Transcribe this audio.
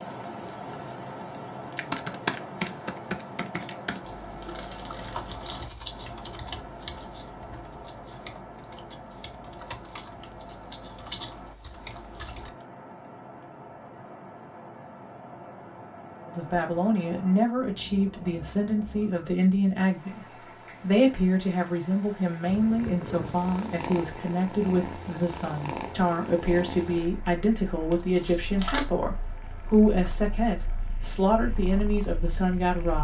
of Babylonia never achieved the ascendancy of the Indian Agni. They appear to have resembled him mainly insofar as he was connected with the sun. Ptah appears to be identical with the Egyptian Hathor, who as Sekhet slaughtered the enemies of the sun god Ra.